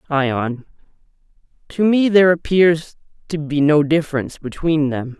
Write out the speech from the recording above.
Ion. To me there appears to be no difference between them.